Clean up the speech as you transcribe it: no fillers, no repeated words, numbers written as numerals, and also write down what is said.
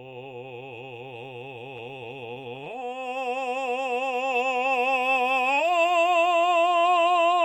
(no speech)